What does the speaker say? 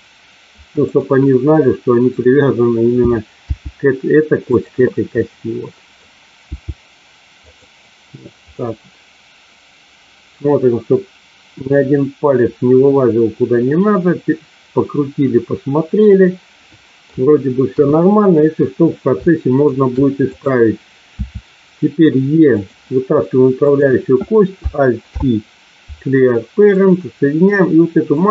Ну, чтобы они знали, что они привязаны именно к этой кость, к этой кости. Вот. Так. Смотрим, чтобы ни один палец не вылазил куда не надо. Покрутили, посмотрели. Вроде бы все нормально. Если что, в процессе можно будет исправить. Теперь Е. Вытаскиваем управляющую кость. Alt-T. Clear Parent. Соединяем. И вот эту